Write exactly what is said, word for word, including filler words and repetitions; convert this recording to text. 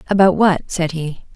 About what? Said he.